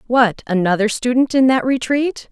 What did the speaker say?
What, another student in that retreat?